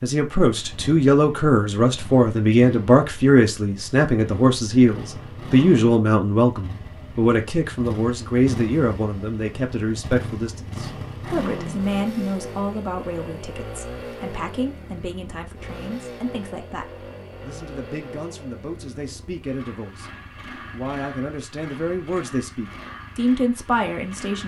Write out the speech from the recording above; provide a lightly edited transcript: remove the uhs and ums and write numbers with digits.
As he approached, 2 yellow curs rushed forth and began to bark furiously, snapping at the horse's heels, the usual mountain welcome. But when a kick from the horse grazed the ear of one of them, they kept at a respectful distance. Herbert is a man who knows all about railway tickets, and packing, and being in time for trains, and things like that. Listen to the big guns from the boats as they speak at intervals. Why, I can understand the very words they speak. Deemed to inspire in station